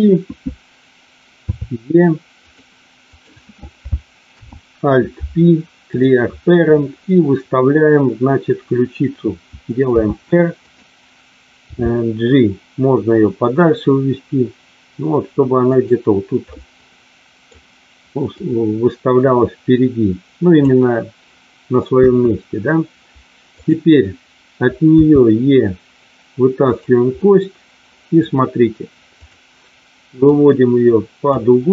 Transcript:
и E Alt-P, Clear Parent, и выставляем, значит, ключицу. Делаем R, G. Можно ее подальше увести. Ну вот, чтобы она где-то вот тут выставлялась впереди. Ну, именно на своем месте, да. Теперь от нее E вытаскиваем кость. И смотрите. Выводим ее под угол.